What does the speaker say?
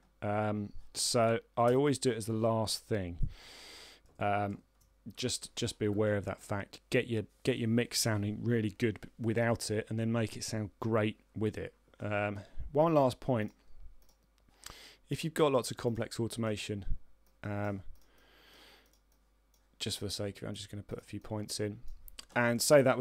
So I always do it as the last thing. Just be aware of that fact. Get your mix sounding really good without it, and then make it sound great with it. One last point: if you've got lots of complex automation, just for the sake of it, I'm just going to put a few points in, and say that